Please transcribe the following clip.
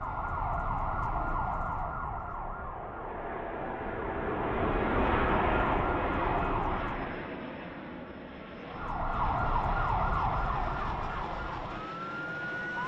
(no speech)